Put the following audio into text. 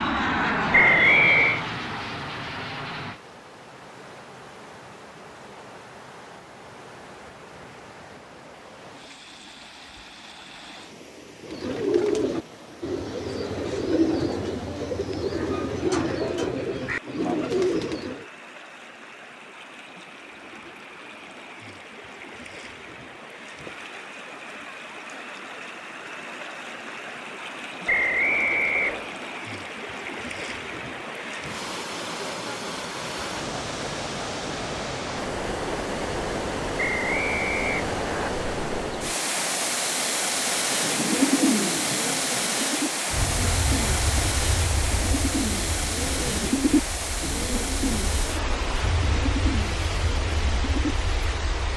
(no speech)